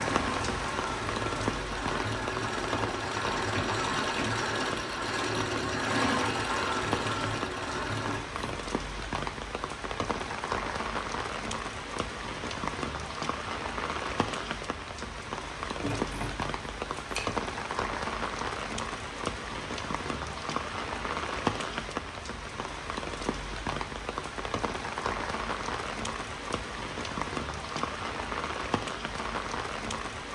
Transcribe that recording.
(no speech)